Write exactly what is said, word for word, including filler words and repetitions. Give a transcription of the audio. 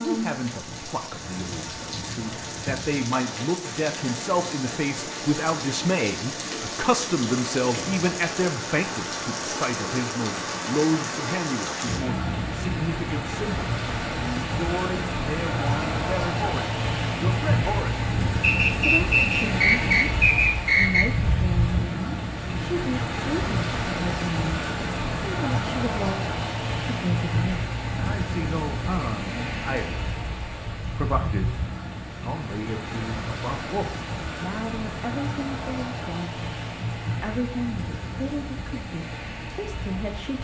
haven't a pluck of the old country, that they might look death himself in the face without dismay, accustomed themselves even at their banquets to the sight of his most loathsome handiwork before significant symbols. Glory, their wine, very horrid. You're very horrid. I see no harm in either, provided only if you above wolf. Now they have everything for themselves, everything as good as it could be. Tasting had she